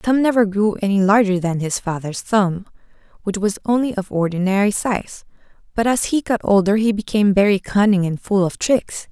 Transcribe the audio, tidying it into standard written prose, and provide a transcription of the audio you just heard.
Thumb never grew any larger than his father's thumb, which was only of ordinary size. But as he got older, he became very cunning and full of tricks.